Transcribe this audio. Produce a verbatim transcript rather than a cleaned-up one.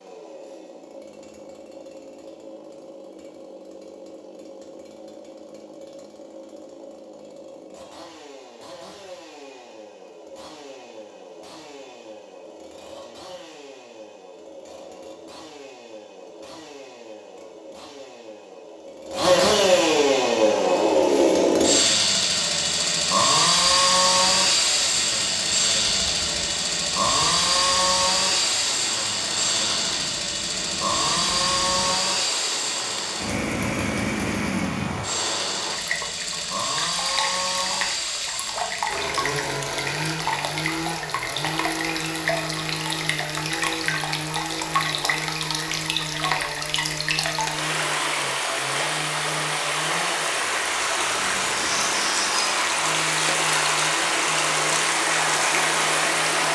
(no speech)